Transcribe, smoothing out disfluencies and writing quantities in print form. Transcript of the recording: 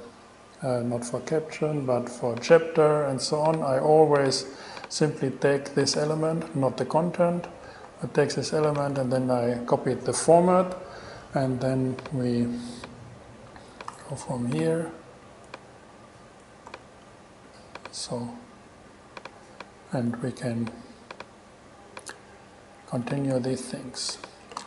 not for caption, but for chapter and so on, I always simply take this element, not the content. I take this element and then I copy the format, and then we go from here. So, and we can continue these things.